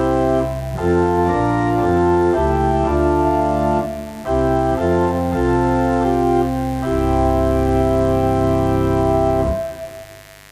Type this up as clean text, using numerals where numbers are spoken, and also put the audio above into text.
(no speech)